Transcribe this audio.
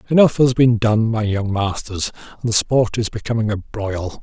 Enough has been done, my young masters, and the sport is becoming a broil.